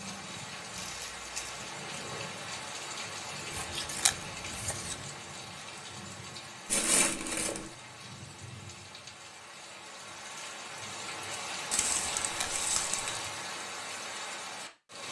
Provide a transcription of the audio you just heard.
(no speech)